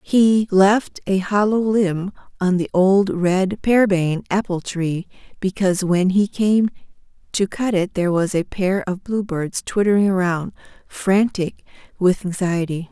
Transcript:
He left a hollow limb on the old red pearmain apple tree because when he came to cut it, there was a pair of bluebirds twittering around, frantic with anxiety.